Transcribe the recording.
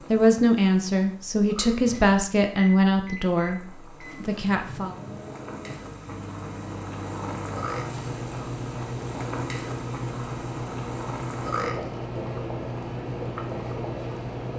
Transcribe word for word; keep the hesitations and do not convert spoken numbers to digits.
There was no answer, so he took his basket and went out the door. The cat followed.